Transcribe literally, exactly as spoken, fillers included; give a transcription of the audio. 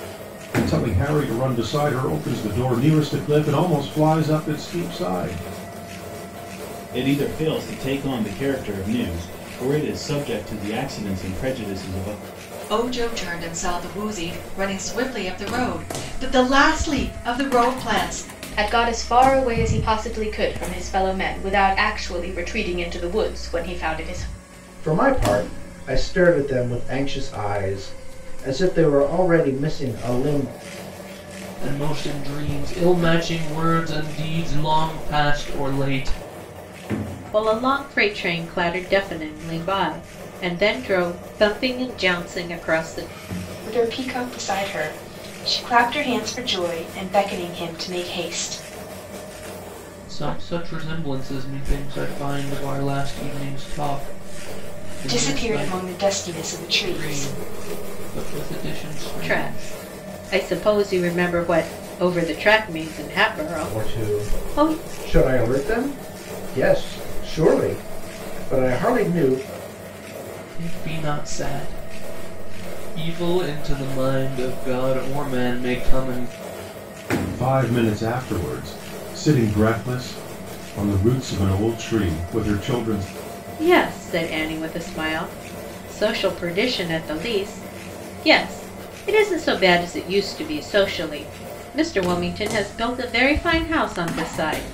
Telling Harry to run beside her, opens the door nearest the cliff and almost flies up its steep side. It either fails to take on the character of news, or it is subject to the accidents and prejudices of a... Ojo turned and saw the Woozy running swiftly up the road. The, the last leap of the road plants had got as far away as he possibly could from his fellow men without actually retreating into the woods when he found it his... For my part, I stared at them with anxious eyes, as if they were already missing a limb. And motion dreams, ill-matching words and deeds long past or late. While a long freight train clattered deafeningly by, and then drove, thumping and jouncing across the... With her peacock beside her, she clapped her hands for joy and beckoning him to make haste. Some such resemblances, methinks, I find of our last evening's talk. Disappeared among the dustiness of the trees. But with additions... Tracks. I suppose you remember what over the track means in Hatboro. Or two. Oh. Should I alert them? Yes, surely. But I hardly knew. It be not sad. Evil into the mind of God or man may come and... Five minutes afterwards, sitting breathless on the roots of an old tree with her children's... Yes, said Annie with a smile. Social perdition at the least. Yes, it isn't so bad as it used to be socially. Mister Wilmington has built a very fine house on this side.